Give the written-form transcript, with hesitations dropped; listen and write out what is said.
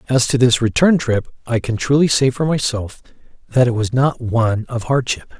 As to this return trip, I can truly say for myself that it was not one of hardship.